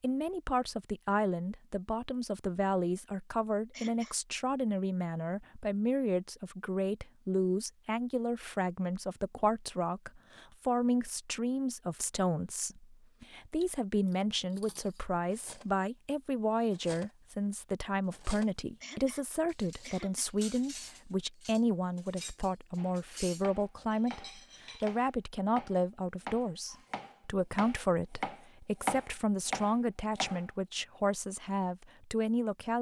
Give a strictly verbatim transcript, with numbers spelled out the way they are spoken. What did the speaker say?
In many parts of the island, the bottoms of the valleys are covered in an extraordinary manner by myriads of great, loose, angular fragments of the quartz rock, forming streams of stones. These have been mentioned with surprise by every voyager since the time of Pernety. It is asserted that in Sweden, which anyone would have thought a more favorable climate, the rabbit cannot live out of doors. To account for it, except from the strong attachment which horses have to any locality,